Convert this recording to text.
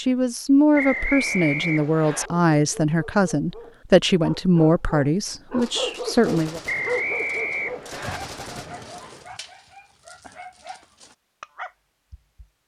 she was more of a personage in the world's eyes than her cousin, that she went to more parties, which certainly was.